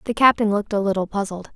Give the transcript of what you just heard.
The captain looked a little puzzled.